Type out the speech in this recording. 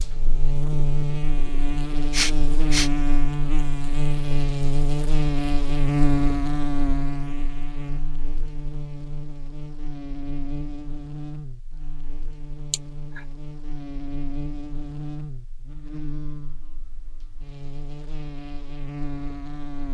(no speech)